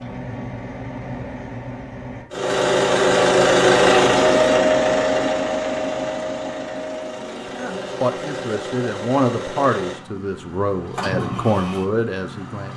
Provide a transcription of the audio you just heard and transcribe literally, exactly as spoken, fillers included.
Quite interested in one of the parties to this row at Cornwood as he glanced